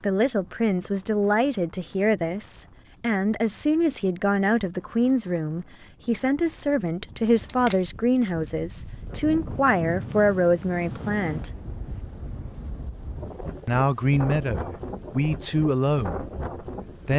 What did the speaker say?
The little prince was delighted to hear this, and as soon as he had gone out of the queen's room, he sent a servant to his father's greenhouses to inquire for a rosemary plant. "In our green meadow, we two alone."